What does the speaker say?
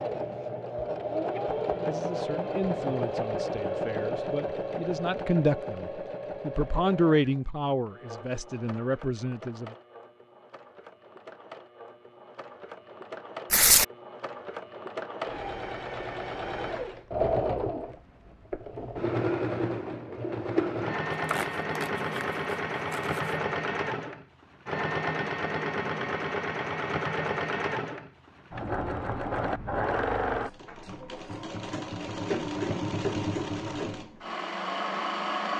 Has a certain influence on state affairs, but he does not conduct them. The preponderating power is vested in the representatives of